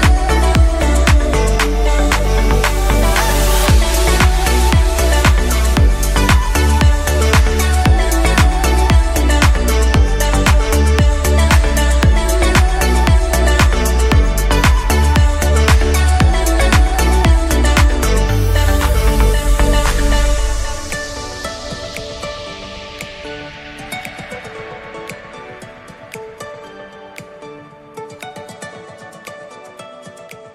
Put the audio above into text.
(no speech)